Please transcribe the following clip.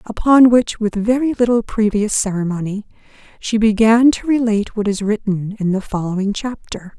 upon which, with very little previous ceremony, she began to relate what is written in the following chapter.